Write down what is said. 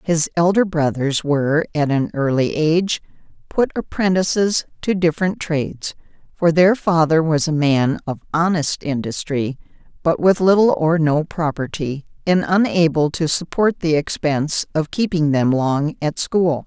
His elder brothers were, at an early age, put apprentices to different trades, for their father was a man of honest industry, but with little or no property, and unable to support the expense of keeping them long at school.